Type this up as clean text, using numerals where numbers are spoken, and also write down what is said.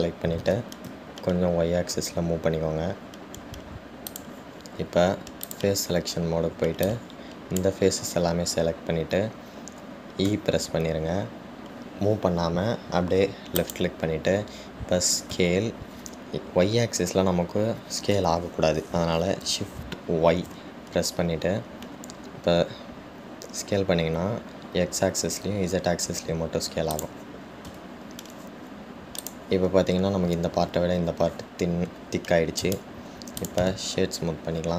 Select பண்ணிவிட்டு கொஞ்சம் y ஆக்சிஸில் move பண்ணிக்கோங்க. இப்போ ஃபேஸ் செலெக்ஷன் மோடுக்கு போயிட்டு இந்த ஃபேஸஸ் எல்லாமே செலக்ட் பண்ணிவிட்டு E ப்ரெஸ் பண்ணிடுங்க. மூவ் பண்ணாமல் அப்படியே லெஃப்ட் கிளிக் பண்ணிவிட்டு இப்போ ஸ்கேல் y ஆக்சிஸில் நமக்கு ஸ்கேல் ஆகக்கூடாது, அதனால் ஷிஃப்ட் Y ப்ரெஸ் பண்ணிவிட்டு இப்போ ஸ்கேல் பண்ணிங்கன்னா x ஆக்சிஸ்லேயும் z ஆக்சிஸ்லேயும் மட்டும் ஸ்கேல் ஆகும். இப்போ பார்த்திங்கன்னா நமக்கு இந்த பார்ட்டை விட இந்த பார்ட் திக்காகிடுச்சு. இப்போ ஷேட் ஸ்மூத் பண்ணிக்கலாம்.